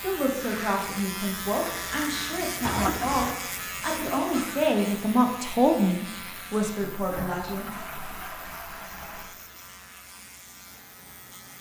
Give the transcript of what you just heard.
The looks across at me from Wolf. I'm sure it's not my fault. I could only say what the monk told me, whispered poor Pinocchio.